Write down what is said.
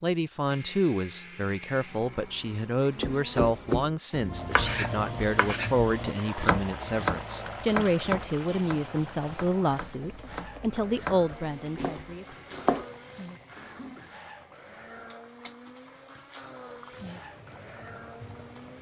Lady Fawn too was very careful, but she had owed to herself long since that she could not bear to look forward to any permanent severance. Generation or two would amuse themselves with a lawsuit until the old Brandon tried to